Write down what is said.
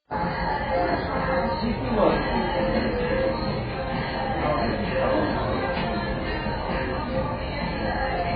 (no speech)